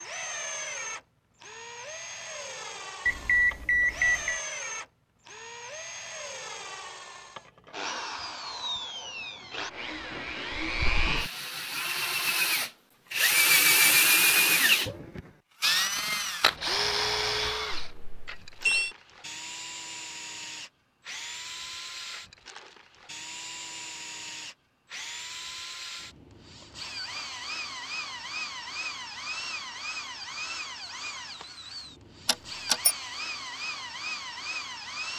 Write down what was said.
(no speech)